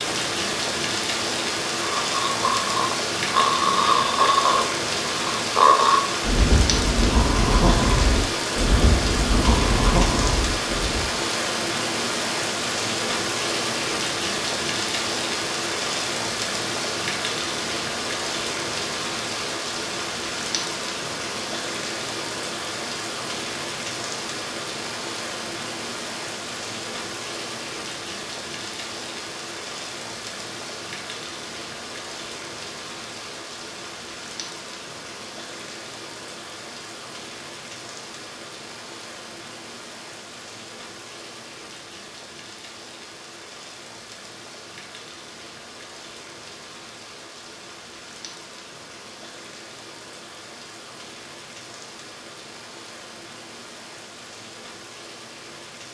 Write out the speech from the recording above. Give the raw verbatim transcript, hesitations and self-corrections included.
(no speech)